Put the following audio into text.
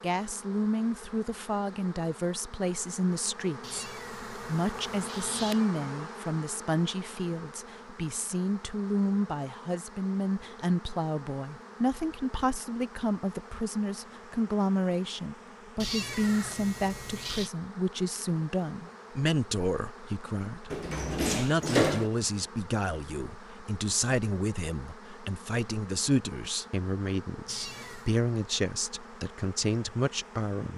gas looming through the fog in diverse places in the streets, much as the sun may, from the spongy fields, be seen to loom by husbandman and ploughboy. Nothing can possibly come of the prisoner's conglomeration, but his being sent back to prison, which is soon done. Mentor, he cried, do not let Ulysses beguile you into siding with him and fighting the suitors. Came her maidens, bearing a chest that contained much iron